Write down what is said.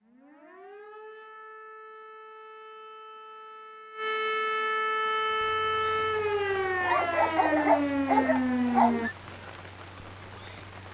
(no speech)